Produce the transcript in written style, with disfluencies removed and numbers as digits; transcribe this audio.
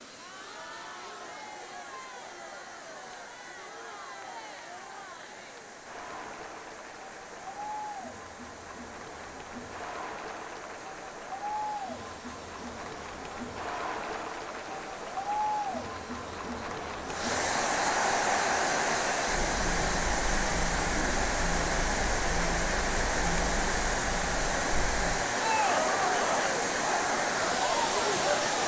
(no speech)